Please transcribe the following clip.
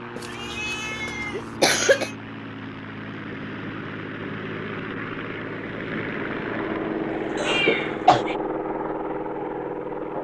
(no speech)